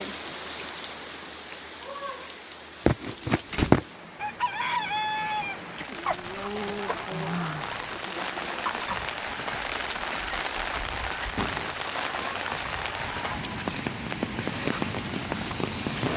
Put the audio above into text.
(no speech)